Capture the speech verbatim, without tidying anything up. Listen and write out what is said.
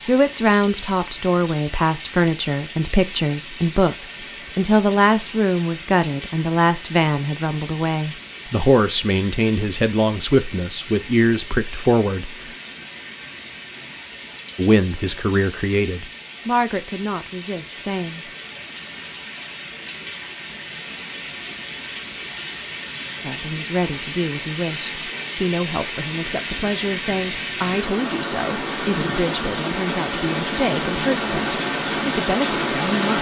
through its round-topped doorway past furniture and pictures and books, until the last room was gutted and the last van had rumbled away. The horse maintained his headlong swiftness with ears pricked forward. The wind his career created. Margaret could not resist saying. Captain was ready to do what he wished. See no help for him except the pleasure of saying, "I told you so," if the bridge building turns out to be a mistake and hurts him. If it benefits him, he must